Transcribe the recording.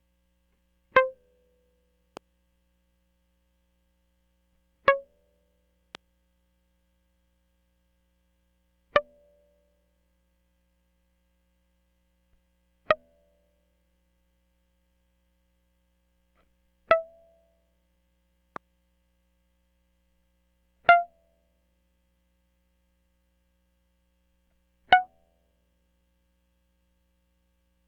(no speech)